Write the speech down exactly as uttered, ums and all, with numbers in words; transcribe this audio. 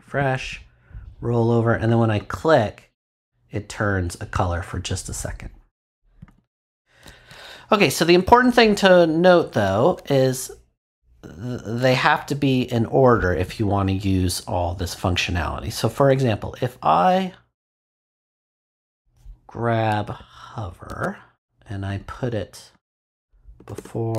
refresh, roll over, and then when I click, it turns a color for just a second. Okay, so the important thing to note though is they have to be in order if you want to use all this functionality. So for example, if I grab hover and I put it before